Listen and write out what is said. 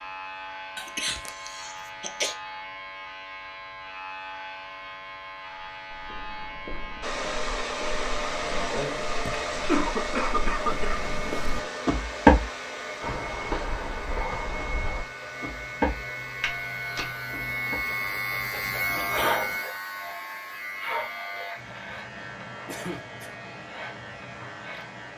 (no speech)